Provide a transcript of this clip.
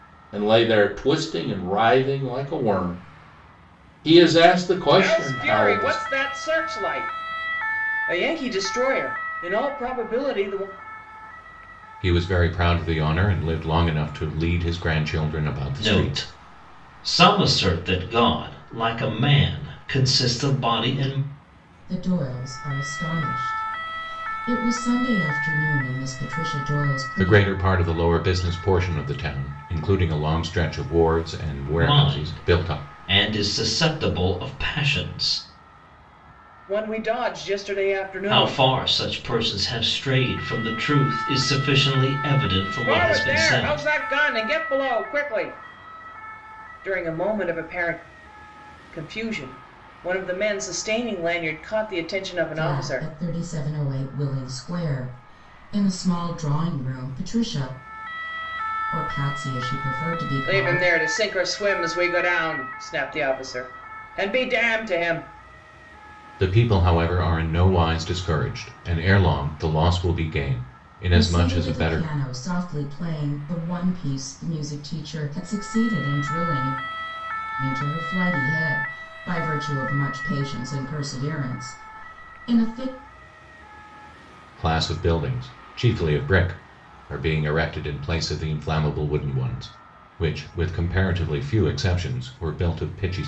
and lay there twisting and writhing like a worm. He is asked the question, Fury, what's that searchlight? A Yankee destroyer. In all probability, the one... He was very proud of the honor and lived long enough to lead his grandchildren about the streets. Some assert that God, like a man, consists of body and... The Doyles are astonished. It was Sunday afternoon in Miss Patricia Doyle's... The greater part of the lower business portion of the town, including a long stretch of wards and warehouses, built up. And is susceptible of passions. One we dodged yesterday afternoon. How far such persons have strayed from the truth is sufficiently evident from what has been said. How's that gun? And get below, quickly! During a moment of apparent confusion, one of the men sustaining Lanyard caught the attention of an officer. At 3708 Willing Square, in a small drawing room, Patricia, or Patsy as she preferred to be called... Leave him there to sink or swim as we go down, snapped the officer. And be damned to him. The people, however, are in no wise discouraged, and ere long the loss will be gain, inasmuch as a better... The piano softly playing the one piece the music teacher had succeeded in drilling into her flighty head by virtue of much patience and perseverance, in a thick class of buildings, chiefly of brick, are being erected in place of the inflammable wooden ones, which, with comparatively few exceptions, were built of pitchy